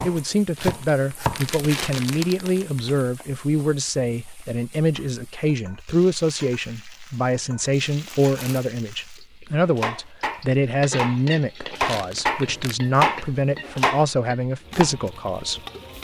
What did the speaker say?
It would seem to fit better with what we can immediately observe if we were to say that an image is occasioned through association by a sensation or another image. In other words, that it has a mnemic cause, which does not prevent it from also having a physical cause.